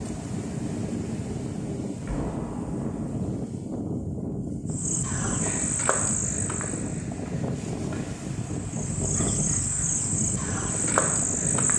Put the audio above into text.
(no speech)